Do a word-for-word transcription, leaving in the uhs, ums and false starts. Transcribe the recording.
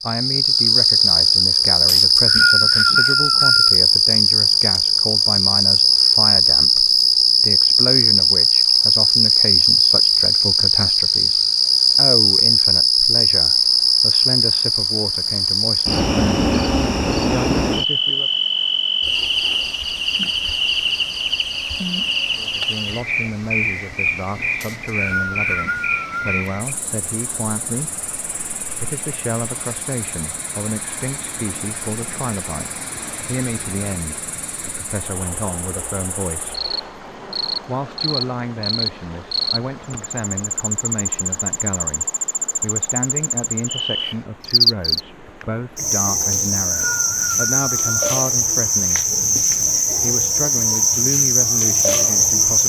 I immediately recognized in this gallery the presence of a considerable quantity of the dangerous gas called by miners fire damp, the explosion of which has often occasioned such dreadful catastrophes. Oh, infinite pleasure! A slender sip of water came to moisten my breath. As if we were being lost in the mazes of this vast subterranean labyrinth. Very well, said he quietly. It is the shell of a crustacean, of an extinct species called a trilobite. Hear me to the end, the professor went on with a firm voice. Whilst you were lying there motionless, I went to examine the conformation of that gallery. We were standing at the intersection of two roads, both dark and narrow, had now become hard and threatening. He was struggling with gloomy resolutions against impossibility.